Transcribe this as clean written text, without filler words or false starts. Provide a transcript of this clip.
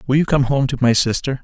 Will you come home to my sister?